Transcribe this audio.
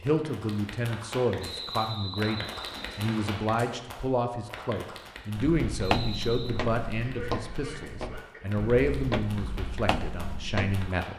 hilt of the lieutenant's sword was caught in the grating, and he was obliged to pull off his cloak. In doing so, he showed the butt end of his pistols. An array of the moon was reflected on the shining metal.